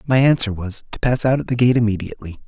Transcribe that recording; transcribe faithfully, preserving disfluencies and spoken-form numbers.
My answer was to pass out at the gate immediately.